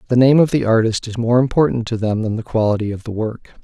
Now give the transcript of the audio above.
The name of the artist is more important to them than the quality of the work.